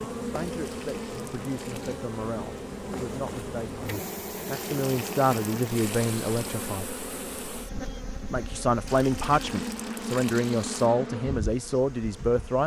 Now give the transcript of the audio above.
Danger expected to produce an effect on morale. It was not mistaken. Maximilian started as if he had been electrified. Make you sign a flaming parchment, surrendering your soul to him as Esau did his birthright.